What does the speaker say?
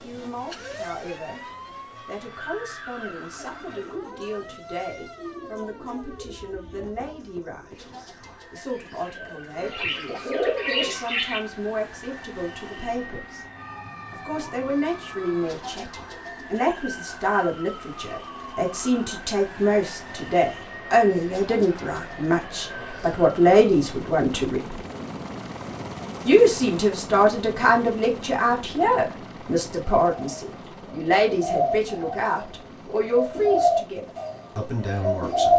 Humor, however, that a correspondent suffered a good deal today from the competition of the lady writers. The sort of article they produced was sometimes more acceptable to the papers. Of course, they were naturally more chatty, and that was the style of literature that seemed to take most today. Only they didn't write much but what ladies would want to read. "You seem to have started a kind of lecture out here," Mr. Pardon said. "You ladies had better look out, or you'll freeze together." Up and down marched